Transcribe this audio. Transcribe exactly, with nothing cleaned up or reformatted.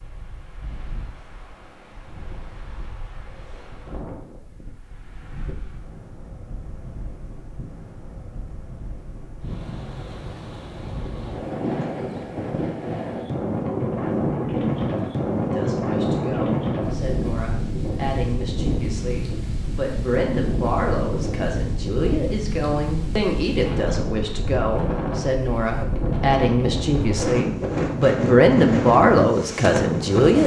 But Brenda Barlow's cousin Julia is going. Then Edith doesn't wish to go, said Nora, adding mischievously. But Brenda Barlow's cousin Julia